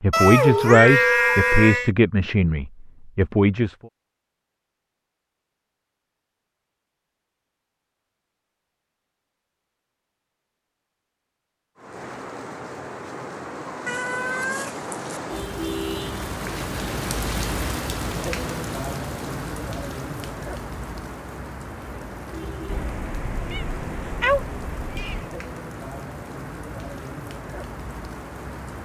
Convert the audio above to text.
If wages rise, it pays to get machinery. If wages fall,